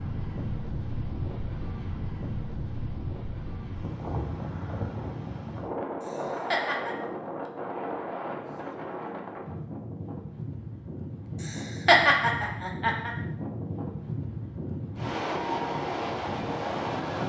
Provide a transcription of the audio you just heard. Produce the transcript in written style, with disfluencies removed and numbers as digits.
(no speech)